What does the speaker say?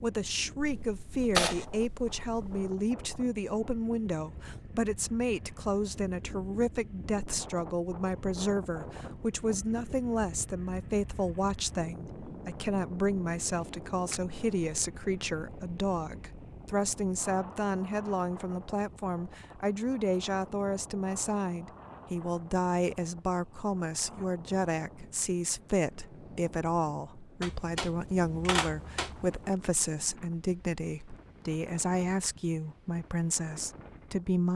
With a shriek of fear, the ape which held me leaped through the open window, but its mate closed in a terrific death struggle with my preserver, which was nothing less than my faithful watch-thing. I cannot bring myself to call so hideous a creature a dog. Thrusting Sabthan headlong from the platform, I drew Dejah Thoris to my side. He will die as Bar Komus, your Jeddak, sees fit, if at all, replied the young ruler, with emphasis and dignity. As I ask you, my princess, to be mine.